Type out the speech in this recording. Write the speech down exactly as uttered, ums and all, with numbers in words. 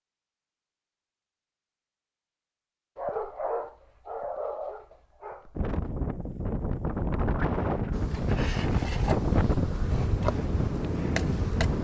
(no speech)